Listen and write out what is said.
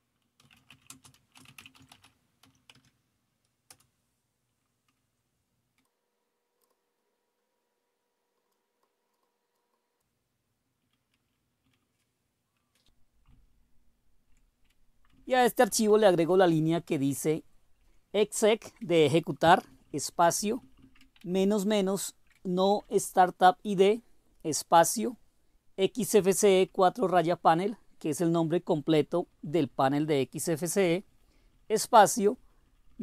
Y a este archivo le agrego la línea que dice exec de ejecutar, espacio, --, no startup id, espacio, XFCE 4 panel, que es el nombre completo del panel de XFCE, espacio,